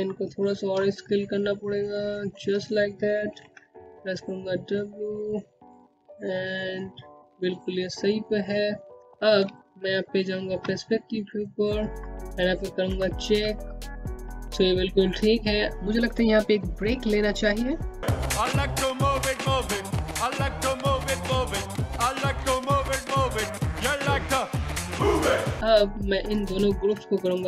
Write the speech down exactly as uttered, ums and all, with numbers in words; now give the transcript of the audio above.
इनको थोड़ा सा और स्केल करना पड़ेगा, जस्ट लाइक दैट। प्रेस करूँगा डब्ल्यू एंड बिल्कुल ये सही पे है। अब मैं यहाँ पे जाऊँगा पर्सपेक्टिव व्यू पर एंड यहाँ पे करूँगा चेक, तो ये बिल्कुल ठीक है। मुझे लगता है यहाँ पे एक ब्रेक लेना चाहिए। अब मैं इन दोनों ग्रुप्स को करूँगा